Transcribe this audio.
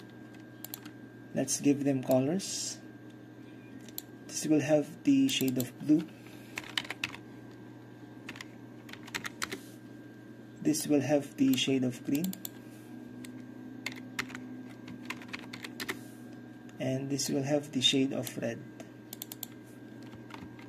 Let's give them colors. This will have the shade of blue. This will have the shade of green. And this will have the shade of red.